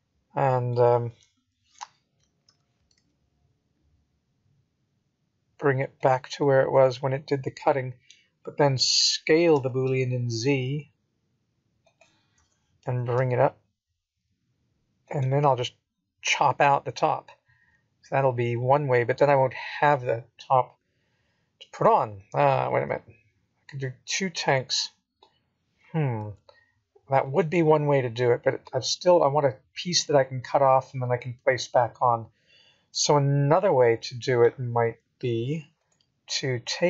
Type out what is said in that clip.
and bring it back to where it was when it did the cutting, but then scale the Boolean in Z and bring it up, and then I'll just chop out the top. So that'll be one way, but then I won't have the top to put on. Wait a minute. I can do 2 tanks. That would be one way to do it, but I want a piece that I can cut off and then I can place back on. So another way to do it might be to take